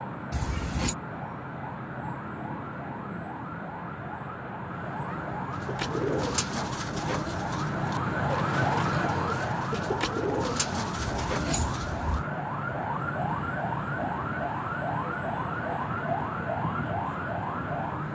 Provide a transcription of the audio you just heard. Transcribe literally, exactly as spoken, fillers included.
(no speech)